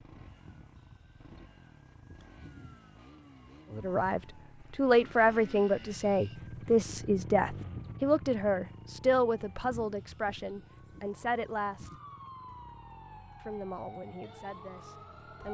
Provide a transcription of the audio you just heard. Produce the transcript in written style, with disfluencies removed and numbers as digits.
It arrived, too late for everything but to say, "This is death." He looked at her, still with a puzzled expression, and said at last, from the moment when he had said this,